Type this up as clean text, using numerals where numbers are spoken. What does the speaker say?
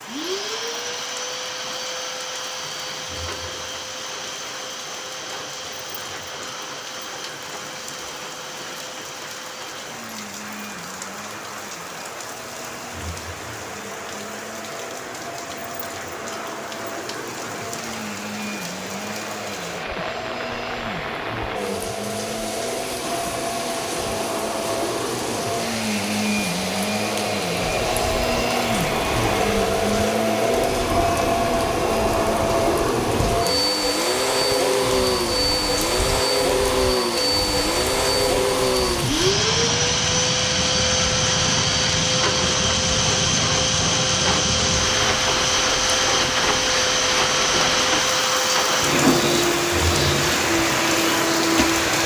(no speech)